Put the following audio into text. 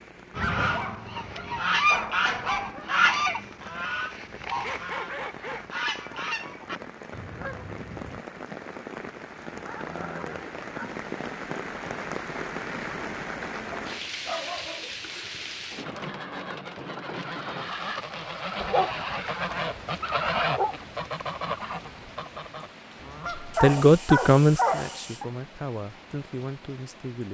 Tell God to come and snatch you from my power. Instantly went to misty village.